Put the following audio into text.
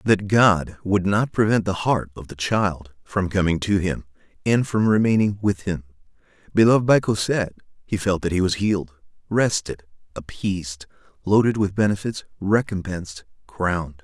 that God would not prevent the heart of the child from coming to him and from remaining with him. Beloved by Cosette, he felt that he was healed, rested, appeased, loaded with benefits, recompensed, crowned.